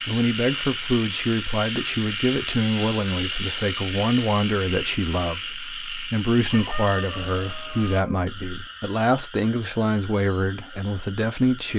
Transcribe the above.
And when he begged for food, she replied that she would give it to him willingly for the sake of one wanderer that she loved. And Bruce inquired of her who that might be. At last the English lines wavered, and with a deafening cheer,